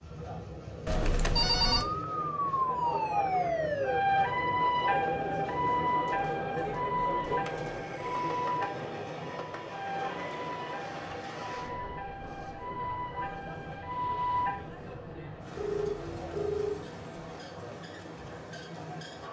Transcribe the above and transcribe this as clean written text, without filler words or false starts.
(no speech)